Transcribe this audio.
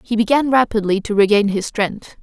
He began rapidly to regain his strength.